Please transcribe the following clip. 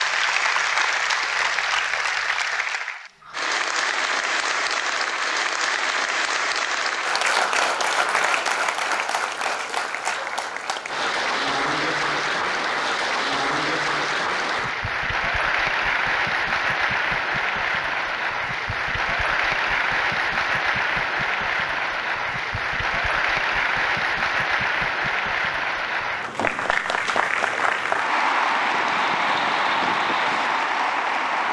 (no speech)